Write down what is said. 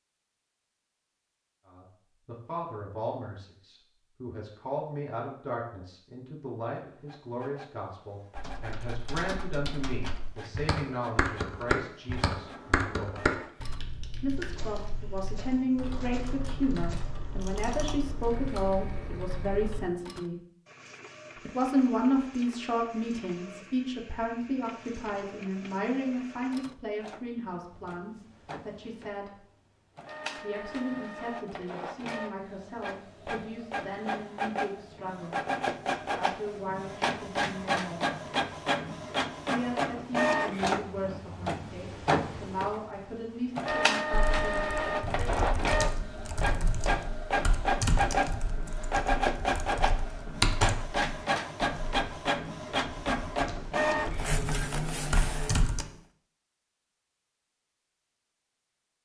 the Father of all mercies, who has called me out of darkness into the light of his glorious gospel, and has granted unto me the saving knowledge of Christ Jesus our Lord. Mrs. Croft was attending with great good humor, and whenever she spoke at all, it was very sensibly. It was in one of these short meetings, each apparently occupied in admiring a fine display of greenhouse plants, that she said, "The absolute necessity of seeming like herself produced then an big struggle. After a while she became normal. Here at least I knew the worst of my state, so now I could at least feel